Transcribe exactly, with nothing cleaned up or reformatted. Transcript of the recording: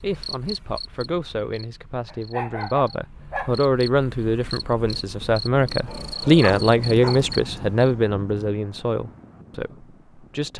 If, on his part, Fragoso, in his capacity of wandering barber, had already run through the different provinces of South America, Lina, like her young mistress, had never been on Brazilian soil. So, just